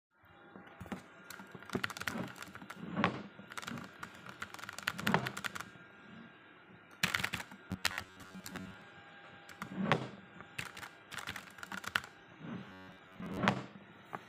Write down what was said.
(no speech)